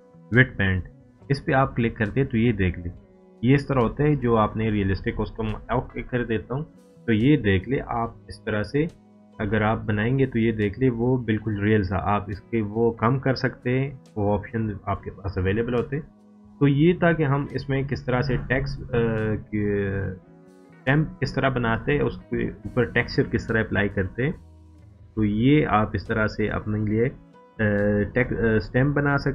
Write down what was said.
Wait paint, इस पर आप क्लिक करते हैं तो ये देख ले, ये इस तरह होता है। जो आपने रियलिस्टिक उसको क्लिक कर देता हूँ तो ये देख ले आप इस तरह से अगर आप बनाएंगे तो ये देख ले वो बिल्कुल रियल सा। आप इसके वो कम कर सकते हैं, वो ऑप्शन आपके पास अवेलेबल होते हैं। तो ये था कि हम इसमें किस तरह से टेम्प किस तरह बनाते हैं, उसके ऊपर टेक्सचर किस तरह अप्लाई करते हैं। तो ये आप इस तरह से अपने लिए स्टैम्प बना सकते